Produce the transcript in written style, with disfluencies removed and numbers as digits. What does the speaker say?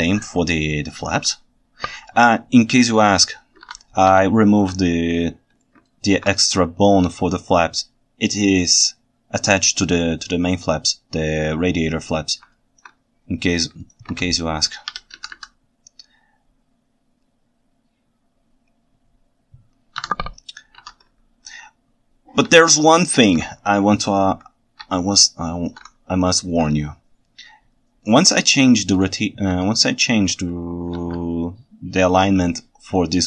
Same for the flaps. In case you ask, I removed the extra bone for the flaps. It is attached to the main flaps, the radiator flaps. In case you ask. But there's one thing I must warn you. Once I change the alignment for this